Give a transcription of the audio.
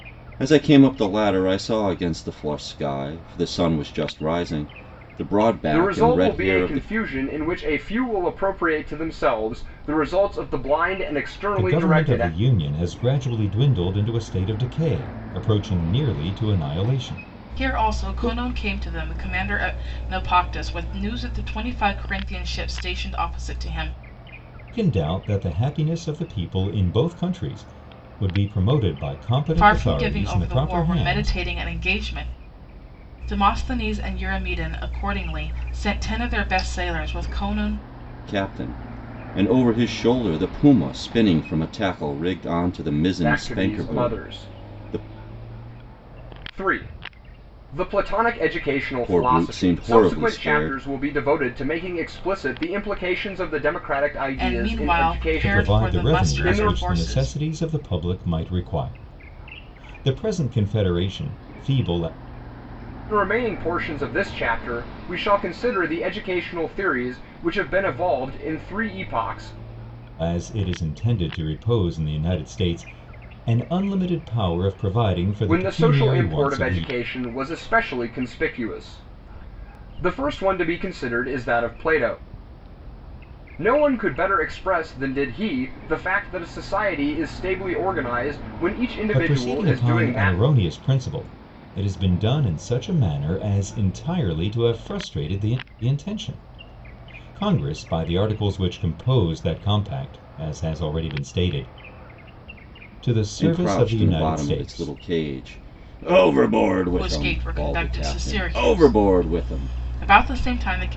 As I came up the ladder, I saw against the flushed sky, for the sun was just rising, the broad back and red hair of the... The result will be a confusion in which a few will appropriate to themselves the results of the blind and externally directed... The government of the Union has gradually dwindled into a state of decay, approaching nearly to annihilation. Here also Conon came to them, the commander at Naupactus, with news of the 25 Corinthian ships stationed opposite to him. Who can doubt that the happiness of the people in both countries would be promoted by competent authorities in the proper hands? Far from giving over the war, were meditating an engagement. Demosthenes and Eurymedon accordingly sent 10 of their best sailors with Conon, captain, and over his shoulder the Puma spinning from a tackle rigged on to the mizzen spanker board. 3. The Platonic educational philosophy. Subsequent chapters will be devoted to making explicit the implications of the democratic ideas in education, to provide the revenues which the necessities of the public might require. The present Confederation, feeble... In the remaining portions of this chapter, we shall consider the educational theories which have been evolved in 3 epochs. As it is intended to repose in the United States an unlimited power of providing for the when the social import of education was especially conspicuous. The first one to be considered is that of Plato. No one could better express than did he the fact that a society is stably organized when each individual is doing an erroneous principle. It has been done in such a manner as entirely to have frustrated the intention. Congress, by the articles which compose that compact, as has already been stated, to the service of the United States. Of its little cage. Overboard with them! Overboard with them! About the same time, the